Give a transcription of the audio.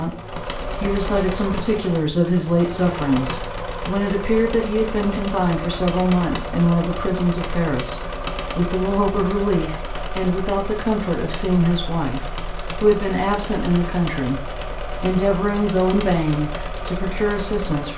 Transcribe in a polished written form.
He recited some particulars of his late sufferings, when it appeared that he had been confined for several months in one of the prisons of Paris, with little hope of release, and without the comfort of seeing his wife, who had been absent in the country, endeavouring, though in vain, to procure assistance